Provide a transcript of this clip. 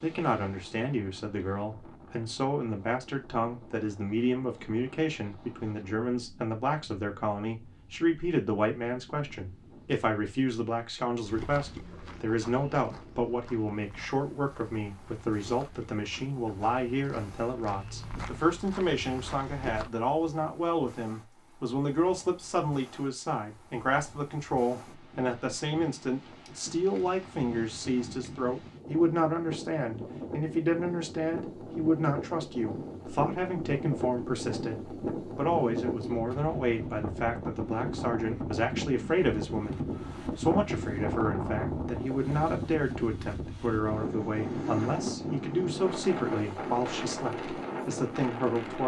"They cannot understand you," said the girl, "and so in the bastard tongue that is the medium of communication between the Germans and the blacks of their colony, she repeated the white man's question. "If I refuse the black scoundrel's request, there is no doubt but what he will make short work of me, with the result that the machine will lie here until it rots." The first intimation Usanga had that all was not well with him was when the girl slipped suddenly to his side and grasped the control, and at the same instant steel-like fingers seized his throat. He would not understand, and if he didn't understand, he would not trust you. Thought having taken form persisted, but always it was more than outweighed by the fact that the black sergeant was actually afraid of his woman, so much afraid of her, in fact, that he would not have dared to attempt to put her out of the way, unless he could do so secretly while she slept. As the thing hurtled toward